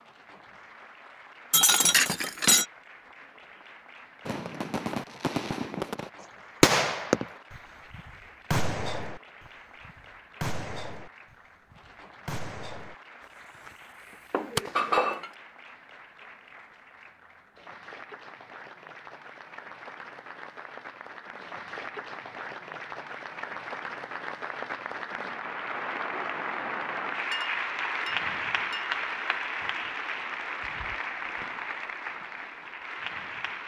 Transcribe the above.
(no speech)